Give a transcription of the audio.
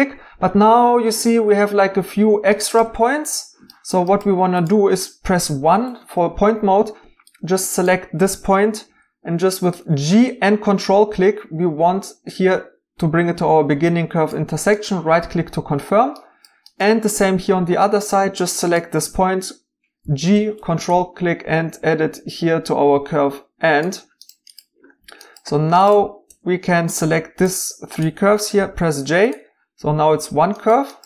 But now you see we have like a few extra points. So what we want to do is press 1 for point mode. Just select this point and just with G and control click, we want here to bring it to our beginning curve intersection, right click to confirm. And the same here on the other side, just select this point, G, control click and add it here to our curve end. So now we can select this 3 curves here, press J. So now it's 1 curve.